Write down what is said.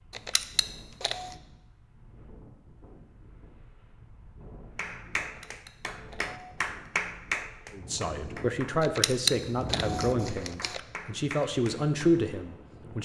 Sighed, where she tried for his sake not to have growing pains, and she felt she was untrue to him